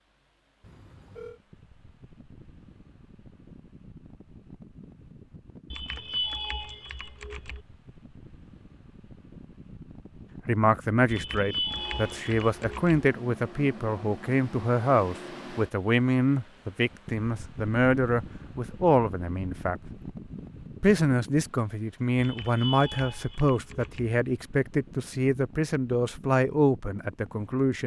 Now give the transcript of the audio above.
Remarked the magistrate that she was acquainted with the people who came to her house, with the women, the victims, the murderer, with all of them in fact. Prisoner's discomfited mien one might have supposed that he had expected to see the prison doors fly open at the conclusion